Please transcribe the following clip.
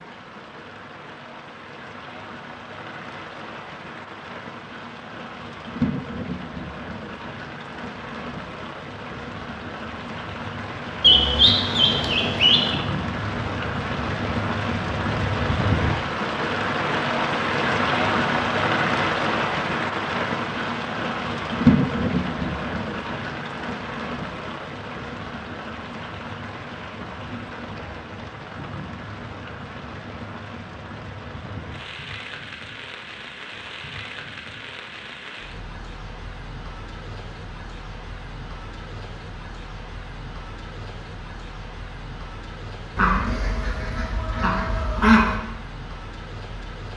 (no speech)